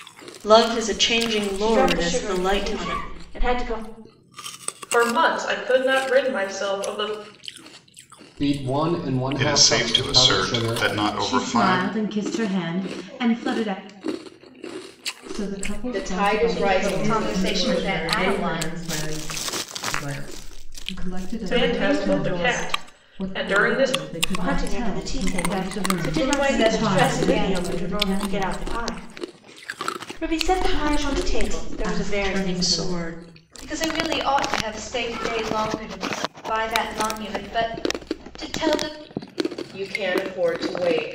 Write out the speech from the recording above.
Love is a changing lord as the light of it. It had to go. For months, I could not rid myself of the... Beat 1 1/2 It is safe to assert that not over 5... She smiled and kissed her hand, and fluttered up. So the couple... The tide is rising. Conversation with that Adeline. Fantastic about the cat. And during this hunting under the tea table, so didn't write that stress again over to roll to get out the pie. Ruby set the pie on the table. There was a very thin sword. Because I really ought to have stayed a day longer to buy that monument, but to tell them... You can't afford to wait.